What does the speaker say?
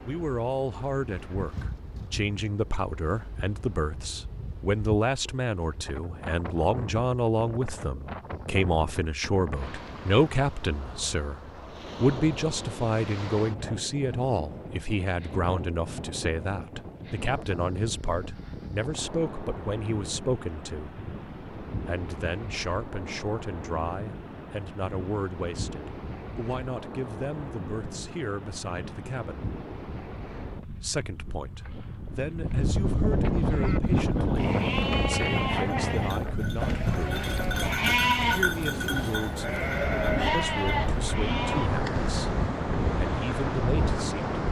We were all hard at work, changing the powder and the berths, when the last man or two, and Long John along with them, came off in a shoreboat. No captain, sir, would be justified in going to sea at all if he had ground enough to say that. The captain, on his part, never spoke but when he was spoken to, and then sharp and short and dry, and not a word wasted. Why not give them the berths here beside the cabin? Second point. Then, as you've heard me very patiently, saying things that I could not prove, hear me a few words. There's room to swing 2 hands, and even the mate seemed